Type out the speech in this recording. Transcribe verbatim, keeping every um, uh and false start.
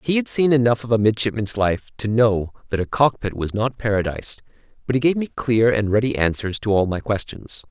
He had seen enough of a midshipman's life to know that a cockpit was not paradise, but he gave me clear and ready answers to all my questions.